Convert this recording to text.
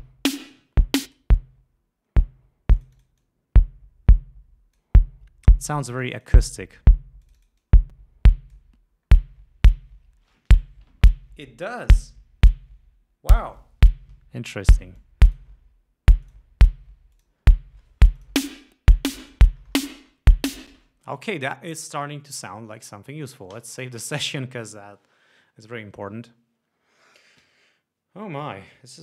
It sounds very acoustic. It does. Wow. Interesting. Okay, that is starting to sound like something useful. Let's save the session because that is very important. Oh my, this is